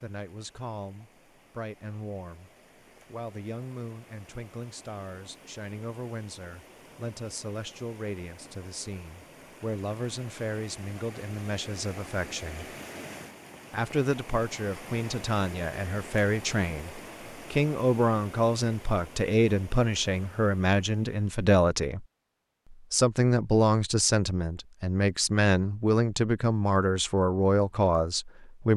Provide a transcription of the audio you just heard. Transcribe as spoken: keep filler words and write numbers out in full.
The night was calm, bright and warm, while the young moon and twinkling stars shining over Windsor lent a celestial radiance to the scene, where lovers and fairies mingled in the meshes of affection. After the departure of Queen Titania and her fairy train, King Oberon calls in Puck to aid in punishing her imagined infidelity, something that belongs to sentiment and makes men willing to become martyrs for a royal cause.